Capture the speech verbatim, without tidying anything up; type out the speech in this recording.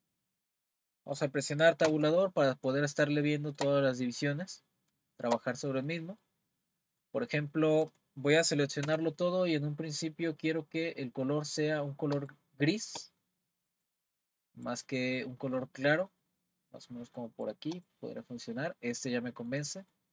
Vamos a presionar tabulador para poder estarle viendo todas las divisiones, trabajar sobre el mismo. Por ejemplo, voy a seleccionarlo todo y en un principio quiero que el color sea un color gris, más que un color claro, más o menos como por aquí, podría funcionar. Este ya me convence.